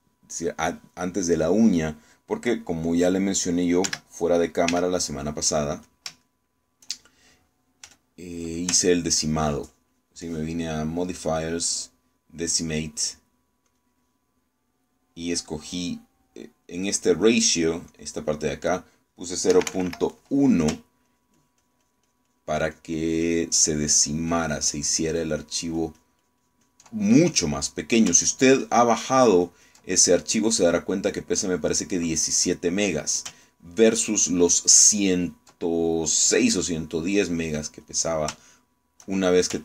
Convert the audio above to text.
antes de la uña, porque como ya le mencioné yo fuera de cámara la semana pasada, hice el decimado. Así me vine a Modifiers, Decimate, y escogí en este ratio, esta parte de acá, puse 0.1 para que se decimara, se hiciera el archivo mucho más pequeño. Si usted ha bajado ese archivo, se dará cuenta que pesa, me parece que 17 megas versus los 106 o 110 megas que pesaba una vez que